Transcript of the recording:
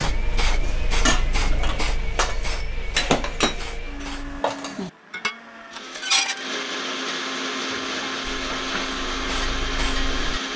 (no speech)